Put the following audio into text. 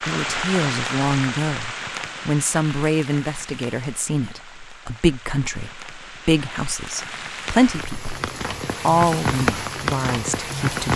They were tales of long ago, when some brave investigator had seen it. A big country, big houses, plenty people, all women wise to keep to